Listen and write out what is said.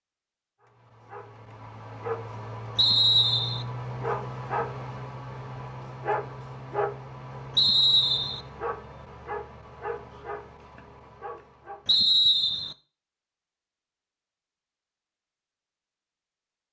(no speech)